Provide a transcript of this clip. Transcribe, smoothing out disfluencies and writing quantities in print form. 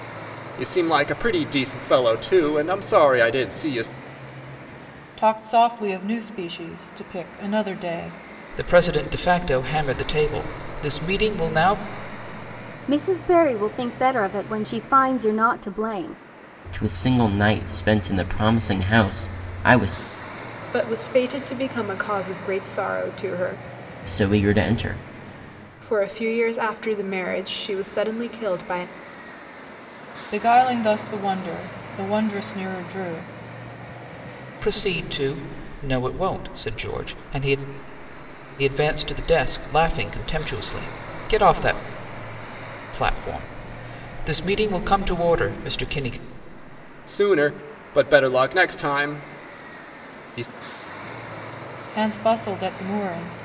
You seem like a pretty decent fellow, too, and I'm sorry I didn't see you. Talked softly of new species to pick another day. The president de facto hammered the table. This meeting will now... Mrs. Berry will think better of it when she finds you're not to blame. To a single night spent in the promising house, I was... But was fated to become a cause of great sorrow to her. So eager to enter. For a few years after the marriage, she was suddenly killed by... Beguiling thus the wondrous nearer drew. Proceed to... No, it won't, said George, and he advanced to the desk, laughing contemptuously. Get off that platform. This meeting will come to order, Mr. Kinney. Sooner, but better luck next time. Hands bustled at the moorings.